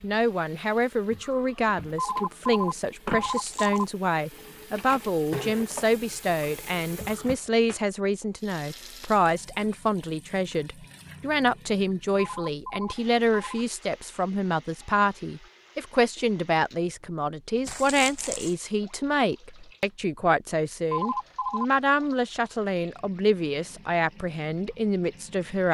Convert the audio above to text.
No one, however rich or regardless, would fling such precious stones away. Above all, gems so bestowed and, as Miss Lees has reason to know, prized and fondly treasured. She ran up to him joyfully, and he led her a few steps from her mother's party. If questioned about these commodities, what answer is he to make? "Expect you quite so soon. Madame la Chatelaine, oblivious, I apprehend, in the midst of her